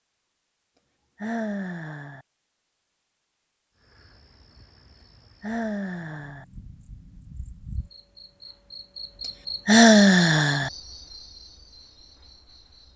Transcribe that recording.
Ah, ah, ah.